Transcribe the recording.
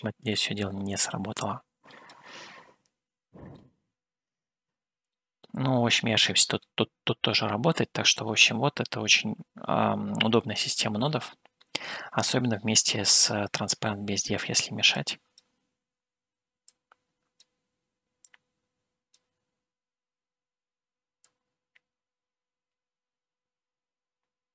Здесь все дело не сработало. Ну, в общем, я ошибся. Тут тоже работает. Так что, в общем, вот это очень удобная система нодов. Особенно вместе с Transparent BSDF, если мешать.